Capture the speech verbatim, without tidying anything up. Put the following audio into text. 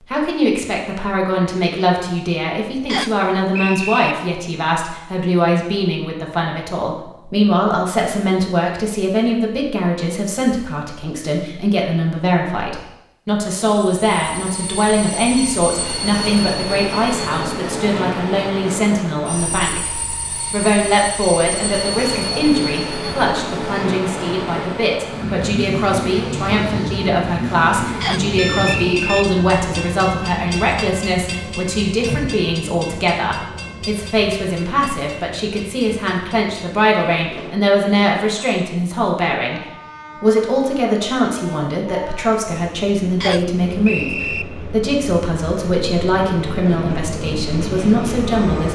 How can you expect the paragon to make love to you, dear, if he thinks you are another man's wife? Yetive asked, her blue eyes beaming with the fun of it all. Meanwhile, I'll set some men to work to see if any of the big garages have sent a car to Kingston and get the number verified. Not a soul was there, not a dwelling of any sort, nothing but the great ice house that stood like a lonely sentinel on the bank. Ravone leapt forward and, at the risk of injury, clutched the plunging steed by the bit, but Julia Crosby, triumphant leader of her class, and Julia Crosby, cold and wet as a result of her own recklessness, were two different beings altogether. His face was impassive, but she could see his hand clench the bridle rein, and there was an air of restraint in his whole bearing. Was it altogether chance, he wondered, that Petrovska had chosen the day to make a move? The jigsaw puzzle to which he had likened criminal investigations was not so jumbled as